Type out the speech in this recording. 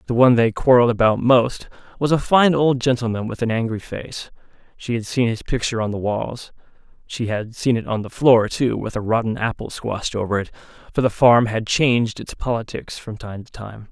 The one they quarreled about most was a fine old gentleman with an angry face. She had seen his picture on the walls. She had seen it on the floor, too, with a rotten apple squashed over it, for the farm had changed its politics from time to time.